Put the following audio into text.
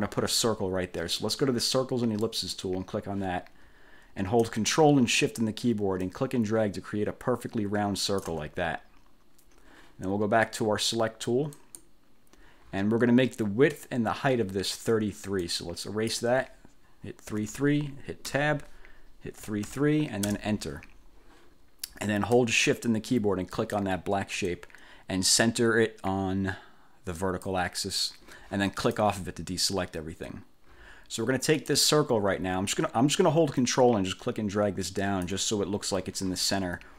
going to put a circle right there. So let's go to the circles and ellipses tool and click on that. And hold Control and Shift in the keyboard and click and drag to create a perfectly round circle like that. Then we'll go back to our Select tool. And we're going to make the width and the height of this 33. So let's erase that. Hit 3, hit Tab, hit 3, and then Enter. And then hold Shift in the keyboard and click on that black shape and center it on the vertical axis. And then click off of it to deselect everything. So we're going to take this circle right now. I'm just going to hold Control and just click and drag this down just so it looks like it's in the center